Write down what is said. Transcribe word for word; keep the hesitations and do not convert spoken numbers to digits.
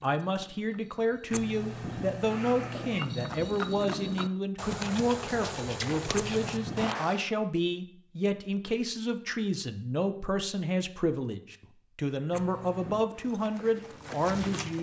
I must here declare to you, that though no king that ever was in England could be more careful of your privileges than I shall be, yet in cases of treason no person has privilege, to the number of above two hundred, armed as usual.